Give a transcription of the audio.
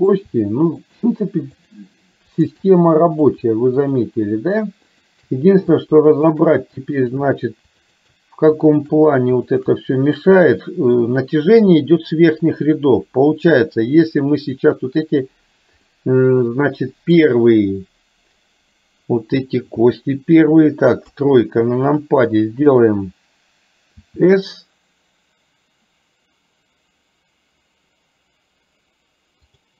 кости. Ну, в принципе, система рабочая, вы заметили, да? Единственное, что разобрать теперь, значит, в каком плане вот это все мешает. Натяжение идет с верхних рядов. Получается, если мы сейчас вот эти, значит, первые, вот эти кости первые, так, тройка на нампаде сделаем S.